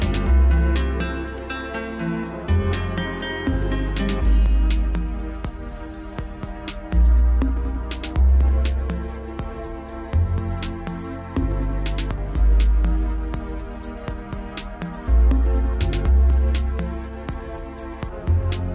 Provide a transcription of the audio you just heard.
(no speech)